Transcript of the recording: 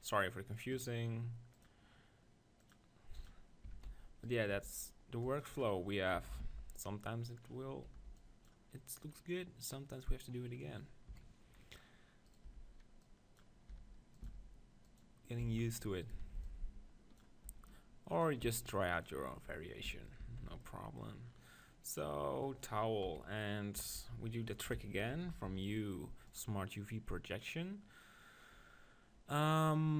Sorry for confusing. But yeah, that's the workflow we have. Sometimes it looks good, sometimes we have to do it again. Getting used to it. Or just try out your own variation, no problem. So towel, and we do the trick again from Smart UV projection.